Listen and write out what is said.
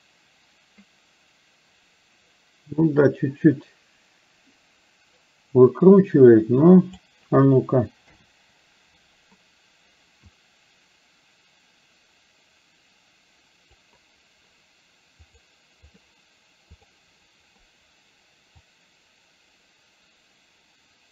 Ну да, чуть-чуть выкручивает, но... А ну-ка.